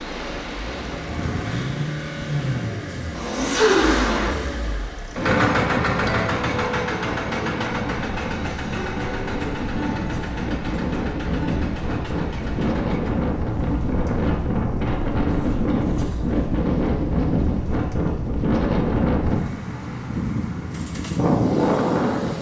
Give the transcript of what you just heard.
(no speech)